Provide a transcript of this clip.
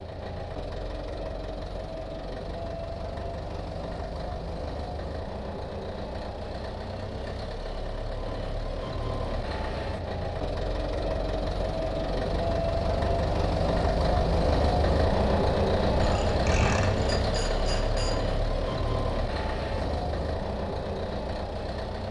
(no speech)